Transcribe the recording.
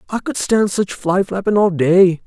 I could stand such fly flapping all day.